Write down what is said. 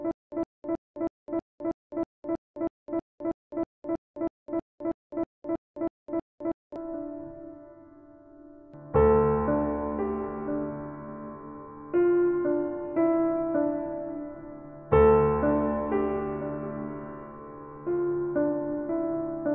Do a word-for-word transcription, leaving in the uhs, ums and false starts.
(no speech)